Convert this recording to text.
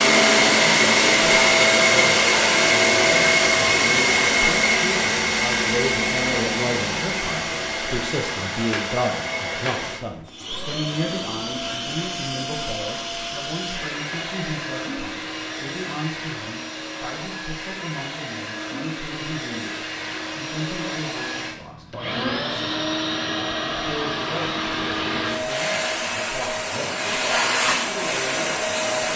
Persist in bearded daughter and plump son. Standing near the arms, evenly and nimble fellow, at once sprang quickly himself upon it, gave the arms to him, fired his pistol for multiple men, one or two of them wounded, and jumping very high to the box, barked menacingly. There is a development here in the United States. That's awful good. It's actually a little